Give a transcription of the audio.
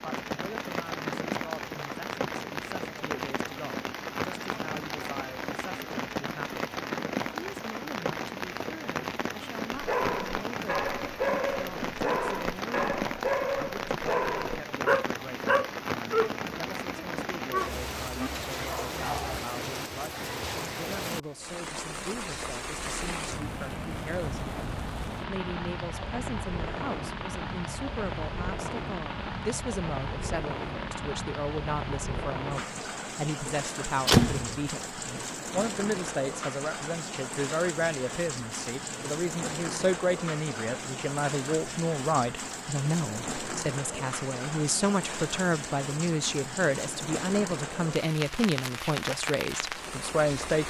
but the will of the man who sees God in his essence, necessity obeys to God, just as now you desire necessity to be happy. He is man enough to be firm. I shall not be neighbor. Soldiers and do herself is to seem to be perfectly careless of them. Lady Mabel's presence in the house was an insuperable obstacle. This was a mode of settling affairs to which the Earl would not listen for a moment, had he possessed the power of putting a veto. One of the Middle States has a representative who very rarely appears in his seat, for the reason that he is so great an inebriate that he can neither walk nor ride. I don't know, said Miss Cassaway, who was so much perturbed by the news she had heard as to be unable to come to any opinion on the point just raised. The swaying state